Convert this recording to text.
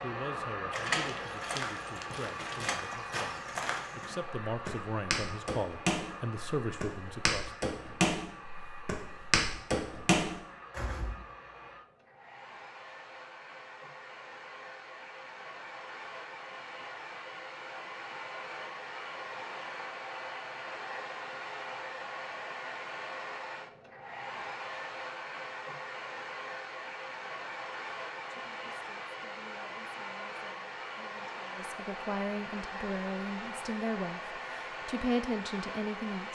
There was, however, little to distinguish his dress from that of his son, except the marks of rank on his collar and the service ribbons across the back. Of acquiring and temporarily investing their wealth, to pay attention to anything else